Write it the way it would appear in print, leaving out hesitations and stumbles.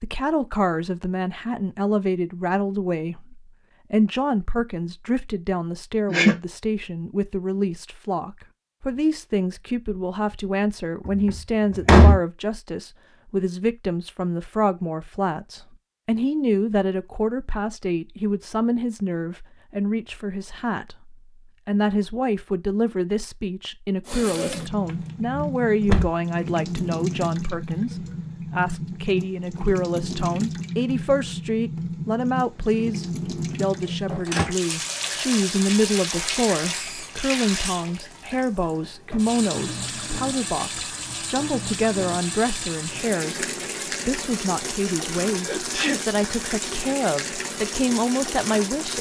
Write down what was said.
The cattle cars of the Manhattan Elevated rattled away, and John Perkins drifted down the stairway of the station with the released flock. For these things Cupid will have to answer when he stands at the bar of justice with his victims from the Frogmore Flats. And he knew that at 8:15 he would summon his nerve and reach for his hat, and that his wife would deliver this speech in a querulous tone. "Now where are you going, I'd like to know, John Perkins?" asked Katy in a querulous tone. 81st Street. Let him out, please," yelled the shepherd in blue. Shoes in the middle of the floor, curling tongs, hair bows, kimonos, powder box, jumbled together on dresser and chairs. This was not Katy's way. That I took such care of, that came almost at my wish